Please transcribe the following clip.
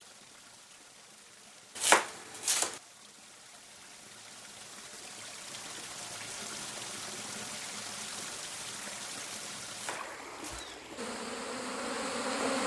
(no speech)